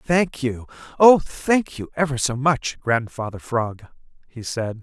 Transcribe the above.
"Thank you. Oh, thank you ever so much, Grandfather Frog," he said.